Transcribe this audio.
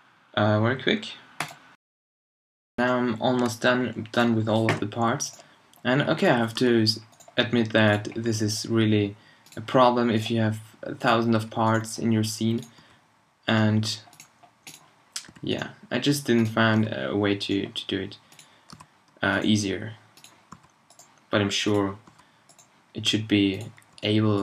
very quick. Now I'm almost done with all of the parts. And okay, I have to admit that this is really a problem if you have 1,000 of parts in your scene. And yeah, I just didn't find a way to do it easier. But I'm sure it should be able